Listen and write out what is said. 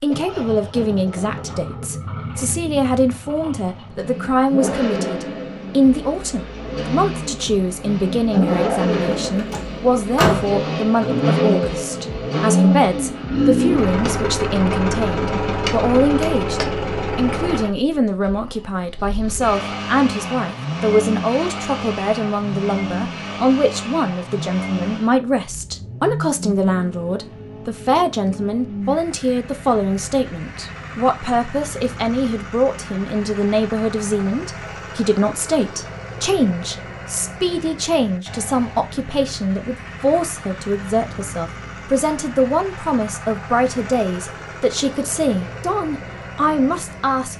Incapable of giving exact dates, Cecilia had informed her that the crime was committed in the autumn. The month to choose in beginning her examination was therefore the month of August. As for beds, the few rooms which the inn contained were all engaged, including even the room occupied by himself and his wife. There was an old truckle bed among the lumber on which one of the gentlemen might rest. On accosting the landlord, the fair gentleman volunteered the following statement. What purpose, if any, had brought him into the neighbourhood of Zealand, he did not state. Change, speedy change to some occupation that would force her to exert herself, presented the one promise of brighter days that she could see. Don, I must ask